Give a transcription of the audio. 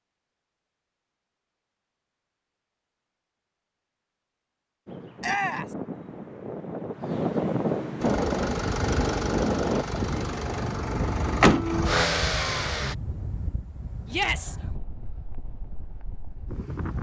Yes! Yes!